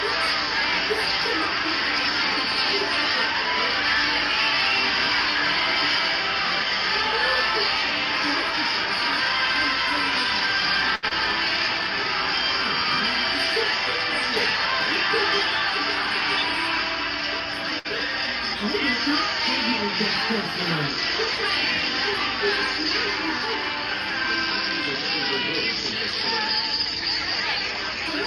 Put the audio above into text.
(no speech)